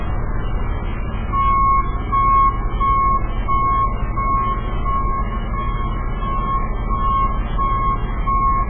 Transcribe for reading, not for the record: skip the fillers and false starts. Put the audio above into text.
(no speech)